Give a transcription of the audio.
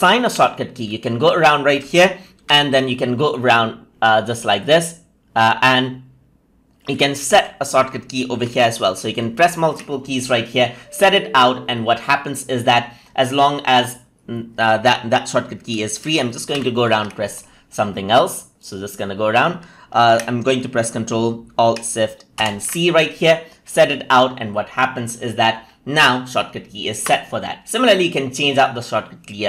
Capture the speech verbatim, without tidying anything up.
assign a shortcut key. You can go around right here, and then you can go around uh, just like this, uh, and you can set a shortcut key over here as well. So you can press multiple keys right here, set it out, and what happens is that as long as uh, that, that shortcut key is free, I'm just going to go around, press something else. So just gonna go around. Uh, I'm going to press Control, Alt, Shift, and C right here, set it out, and what happens is that now shortcut key is set for that. Similarly, you can change out the shortcut key